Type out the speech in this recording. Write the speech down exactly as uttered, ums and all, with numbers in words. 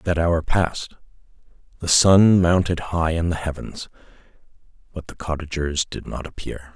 That hour passed. The sun mounted high in the heavens, but the cottagers did not appear.